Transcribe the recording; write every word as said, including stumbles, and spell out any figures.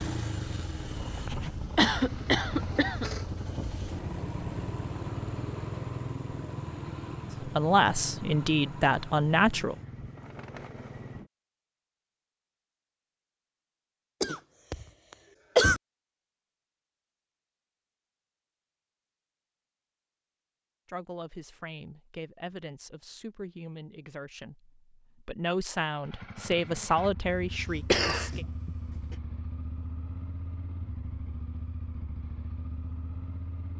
Unless, indeed, that unnatural struggle of his frame gave evidence of superhuman exertion. But no sound, save a solitary shriek, escaped.